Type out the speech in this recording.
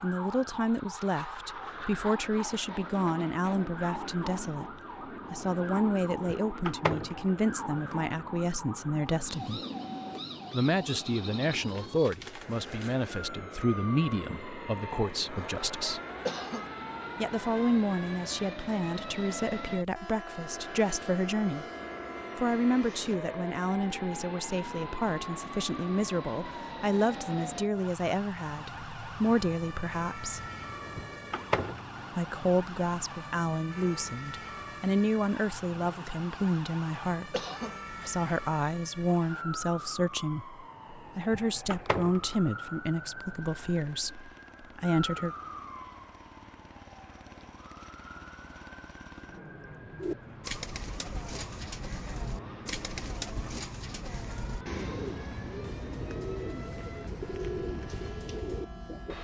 In the little time that was left, before Teresa should be gone and Alan bereft and desolate, I saw the one way that lay open to me to convince them of my acquiescence in their destiny. The majesty of the national authority must be manifested through the medium of the courts of justice. Yet the following morning, as she had planned, Teresa appeared at breakfast, dressed for her journey. For I remember, too, that when Alan and Teresa were safely apart and sufficiently miserable, I loved them as dearly as I ever had. More dearly, perhaps. My cold grasp of Alan loosened, and a new unearthly love of him bloomed in my heart. I saw her eyes, worn from self-searching. I heard her step grown timid from inexplicable fears. I entered her.